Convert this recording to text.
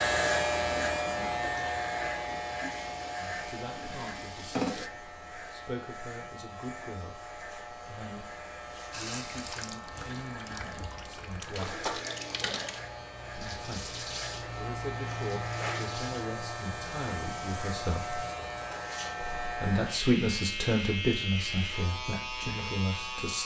To that part of the sister spoke of her as a good girl, and likely to make any man an excellent wife. In fact, as I said before, this now rests entirely with herself. And that sweetness has turned to bitterness, I fear, that gentleness to